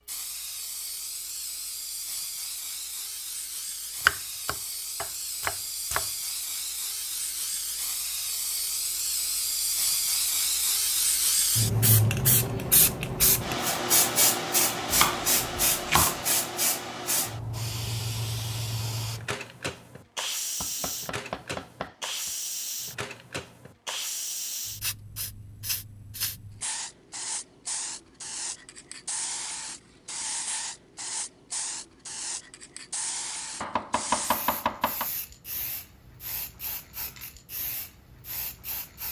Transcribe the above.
(no speech)